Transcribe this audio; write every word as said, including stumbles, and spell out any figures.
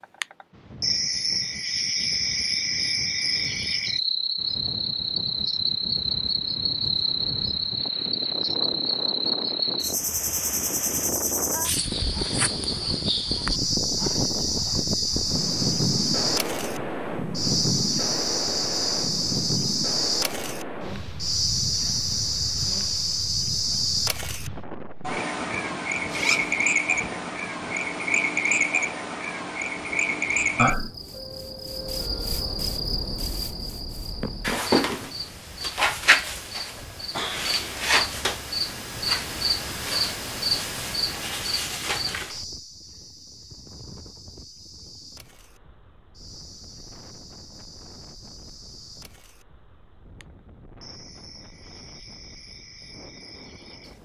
(no speech)